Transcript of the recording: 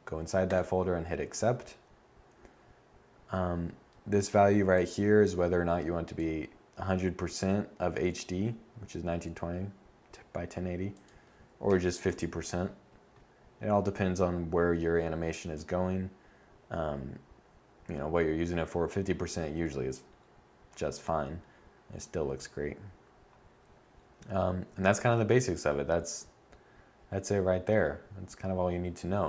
Go inside that folder and hit accept. This value right here is whether or not you want to be 100% of HD, which is 1920 by 1080, or just 50%. It all depends on where your animation is going. You know, what you're using it for. 50% usually is just fine. It still looks great. And that's kind of the basics of it. That's it right there. That's kind of all you need to know.